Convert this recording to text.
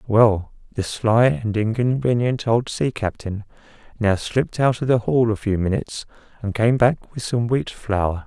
Well, the sly and inconvenient old sea captain now slipped out of the hall a few minutes and came back with some wheat flour.